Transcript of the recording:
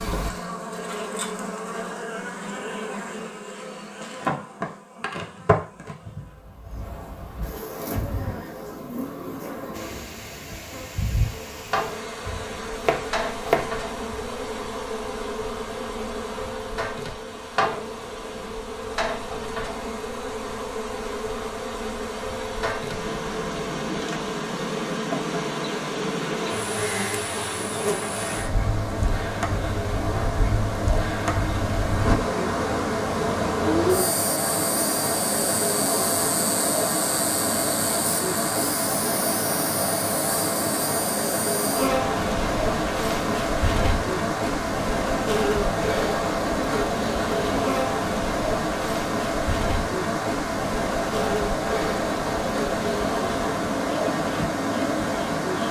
(no speech)